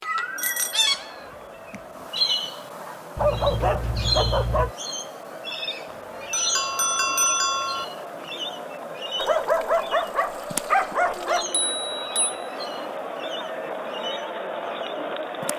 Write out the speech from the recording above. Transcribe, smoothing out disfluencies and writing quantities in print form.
(no speech)